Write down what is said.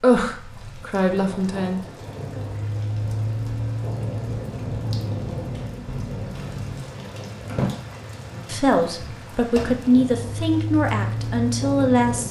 Ugh, cried La Fontaine. Felt, but we could neither think nor act until the last